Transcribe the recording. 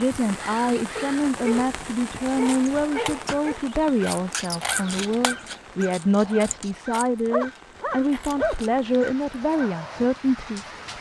Bit and I examined a map to determine where we should go to bury ourselves from the world we had not yet decided, and we found pleasure in that very uncertainty.